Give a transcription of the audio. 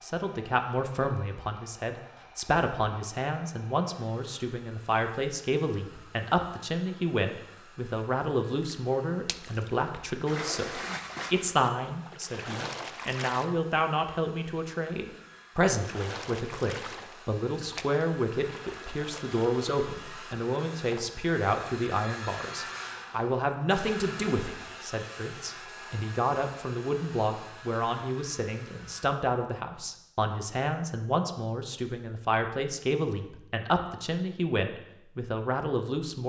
settled the cap more firmly upon his head, spat upon his hands, and once more stooping in the fireplace, gave a leap, and up the chimney he went, with a rattle of loose mortar and a black trickle of soot. "It's thine," said he, "and now wilt thou not help me to a trade?" Presently, with a click, a little square wicket that pierced the door was opened, and a woman's face peered out through the iron bars. "I will have nothing to do with it," said Fritz, and he got up from the wooden block whereon he was sitting, and stumped out of the house on his hands, and once more stooping in the fireplace, gave a leap, and up the chimney he went, with a rattle of loose mortar